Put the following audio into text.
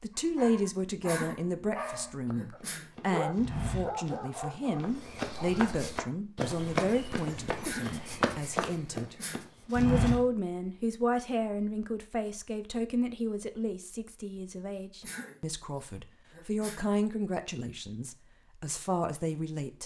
The two ladies were together in the breakfast room, and, fortunately for him, Lady Bertram was on the very point of quitting as he entered. One was an old man, whose white hair and wrinkled face gave token that he was at least 60 years of age. Miss Crawford, for your kind congratulations, as far as they relate